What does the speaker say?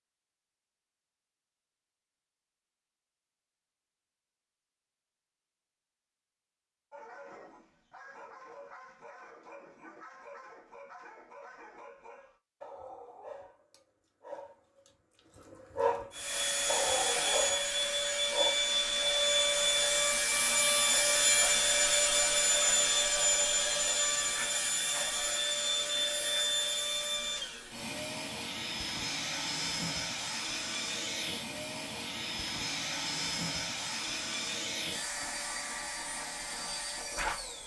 (no speech)